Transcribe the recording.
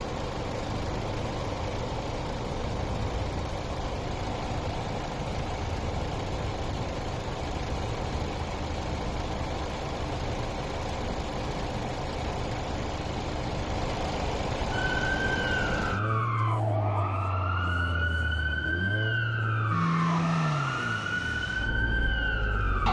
(no speech)